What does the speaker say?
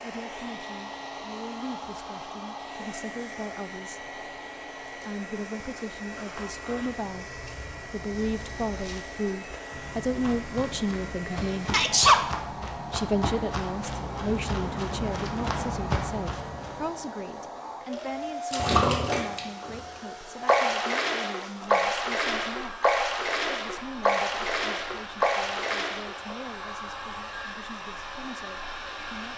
With your permission, I will leave this question to be settled by others, and with a repetition of his former bow, the bereaved father withdrew. "I don't know what she may think of me," she ventured at last, motioning to a chair, but not sitting herself. Charles agreed, and Fanny and Susan handed Martin a great coat so that he would not bother them the minute he sent him off. He said this morning that if his patient were as well tomorrow as his condition would permit of, he might